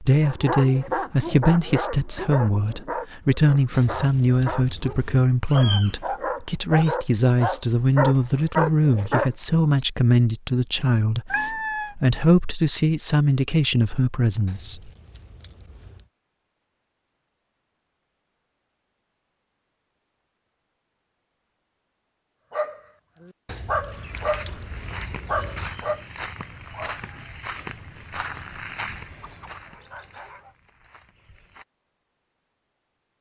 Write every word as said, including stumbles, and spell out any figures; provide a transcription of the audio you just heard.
Day after day, as he bent his steps homeward, returning from some new effort to procure employment, Kit raised his eyes to the window of the little room he had so much commended to the child, and hoped to see some indication of her presence.